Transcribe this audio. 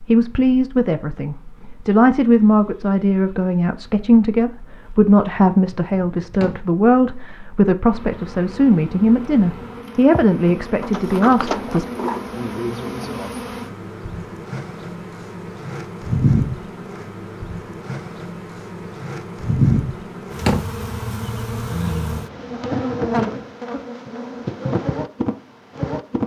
He was pleased with everything, delighted with Margaret's idea of going out sketching together, would not have Mr. Hale disturbed for the world with the prospect of so soon meeting him at dinner. He evidently expected to be asked to...